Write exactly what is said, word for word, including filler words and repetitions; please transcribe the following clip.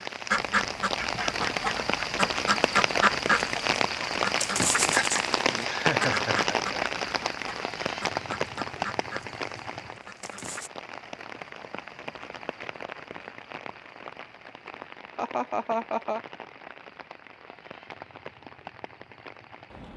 (no speech)